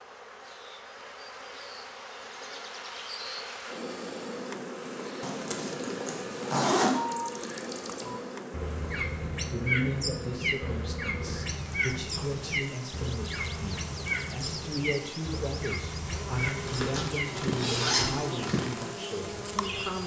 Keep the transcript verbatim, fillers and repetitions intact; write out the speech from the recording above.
The meaning of this circumstance, which you actually estimated me, as to your two brothers, I have condemned them to remain cowards in that shore.